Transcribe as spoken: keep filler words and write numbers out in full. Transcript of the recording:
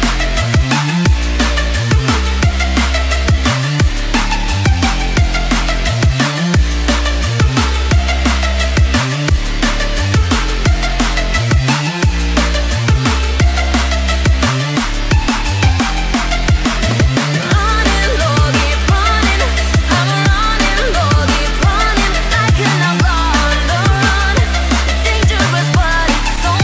(no speech)